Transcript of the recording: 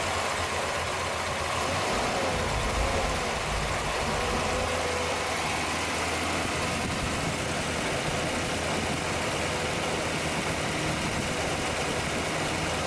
(no speech)